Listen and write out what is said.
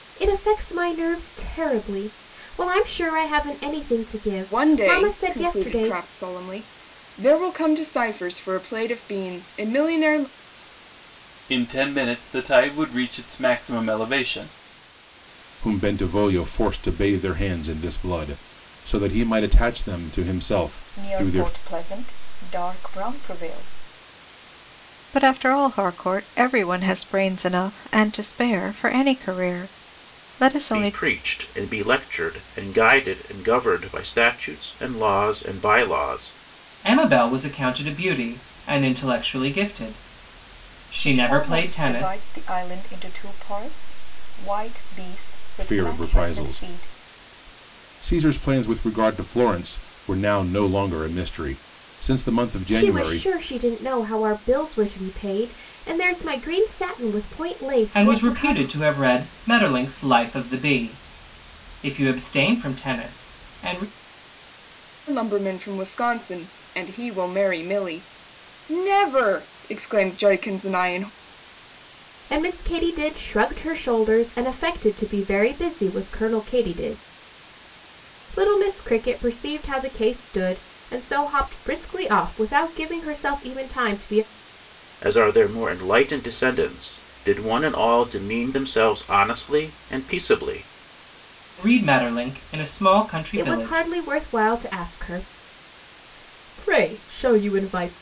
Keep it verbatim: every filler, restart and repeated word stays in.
It affects my nerves terribly. Well, I'm sure I haven't anything to give. One day, Mama said yesterday, Kraft solemnly, there will come to Cypher's for a plate of beans, a millionaire... In ten minutes, the tide would reach its maximum elevation. Whom Bentivoglio forced to bathe their hands in this blood, so that he might attach them to himself. Near through their... Port Pleasant, dark brown prevails. But after all, Harcourt, everyone has brains enough, and to spare, for any career. Let us only... Be preached, and be lectured, and guided and governed by statutes, and laws, and bylaws. Amabel was accounted a beauty, and intellectually gifted. She never played tennis. Divides the island into two parts, white beasts with fear of reprisals. Caesar's plans with regard to Florence were now no longer a mystery. Since the month of January... She was sure she didn't know how our bills were to be paid, and there's my green satin with point lace... And was reputed to have read Maeterlinck's Life of the Bee. If you abstain from tennis, and... Re- a lumberman from Wisconsin, and he will marry Millie. Never! Exclaimed Judkins and I in... And Miss Katydid shrugged her shoulders and affected to be very busy with Colonel Katydid. Little Miss Cricket perceived how the case stood, and so hopped briskly off without giving herself even time to be... As are their more enlightened descendants, did one and all demean themselves honestly and peaceably. Read Maeterlinck in a small country it village. It was hardly worthwhile to ask her, Pray, shall you invite